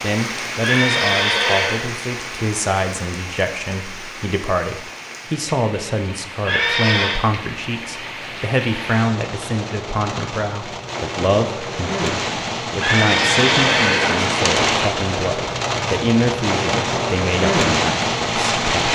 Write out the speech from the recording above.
Then, letting his arms fall hopelessly to his sides in dejection, he departed. He saw the sudden scarlet flame upon her cheeks, the heavy frown that descended upon her brow, with love and grief, with her night so confused in the soul of talking blood, that in their fusion they made up in